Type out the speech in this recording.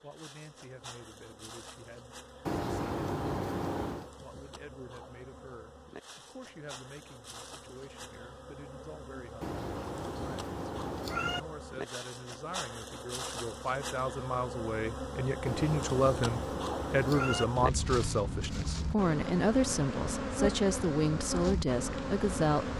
What would Nancy have made of Edward if she had seen? What would Edward have made of her? Of course you have the makings of the situation here, but it is all very hard. Nora says that in desiring that the girl should go 5,000 miles away and yet continue to love him, Edward was a monster of selfishness. Horn and other symbols, such as the winged solar disk, a gazelle,